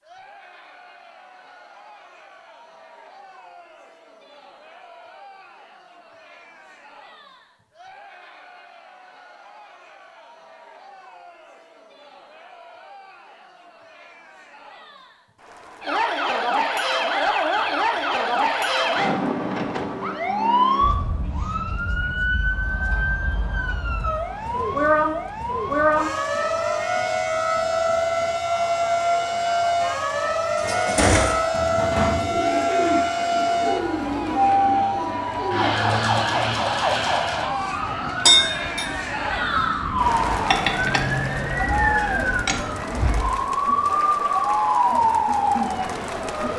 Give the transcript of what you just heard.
(no speech)